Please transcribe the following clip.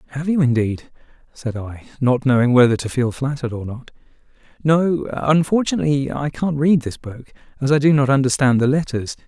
"Have you indeed?" said I, not knowing whether to feel flattered or not. "No, unfortunately I can't read this book, as I do not understand the letters.